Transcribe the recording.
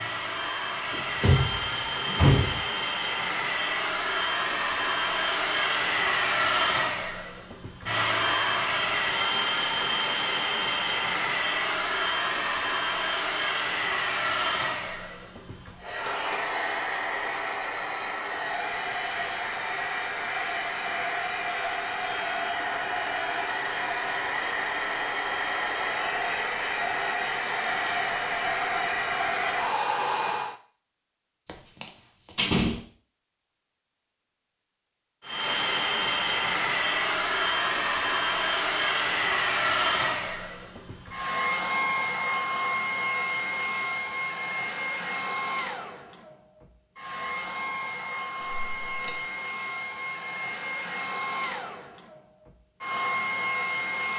(no speech)